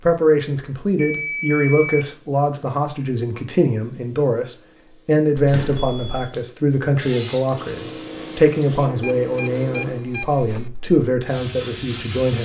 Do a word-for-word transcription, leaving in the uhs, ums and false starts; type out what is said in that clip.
Preparations completed, Eurylochus lodged the hostages in Cutinium, in Doris, and advanced upon Naupactus through the country of Philocris, taking upon his way Orneon and Eupalium, two of their towns that refused to join him.